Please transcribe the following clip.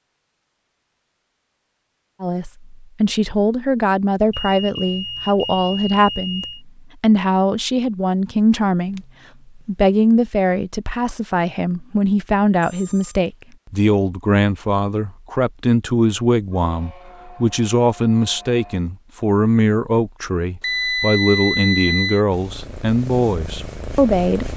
Alice, and she told her godmother privately how all had happened, and how she had won King Charming, begging the fairy to pacify him when he found out his mistake. The old grandfather crept into his wigwam, which is often mistaken for a mere oak tree by little Indian girls and boys, obeyed,